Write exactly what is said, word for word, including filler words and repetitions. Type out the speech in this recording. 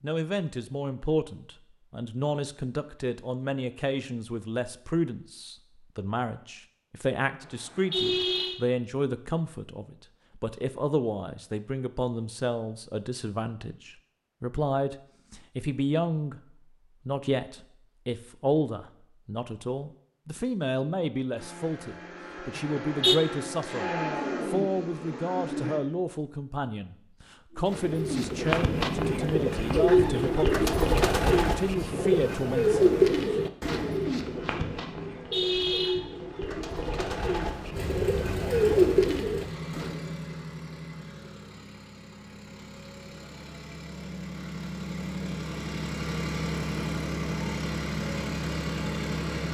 No event is more important, and none is conducted on many occasions with less prudence than marriage. If they act discreetly, they enjoy the comfort of it, but if otherwise, they bring upon themselves a disadvantage. Replied, if he be young, not yet; if older, not at all. The female may be less faulty, but she will be the greater sufferer, for with regard to her lawful companion, confidence is changed to timidity, love to hypocrisy, continued fear torments her.